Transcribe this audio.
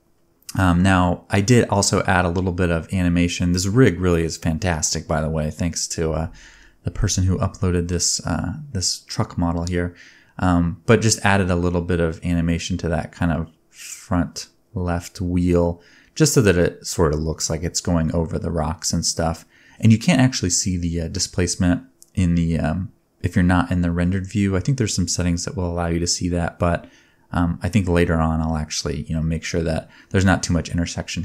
Now, I did also add a little bit of animation. This rig really is fantastic, by the way, thanks to the person who uploaded this this truck model here. But just added a little bit of animation to that kind of front left wheel, just so that it sort of looks like it's going over the rocks and stuff. And you can't actually see the displacement in the if you're not in the rendered view. I think there's some settings that will allow you to see that, but I think later on I'll actually make sure that there's not too much intersection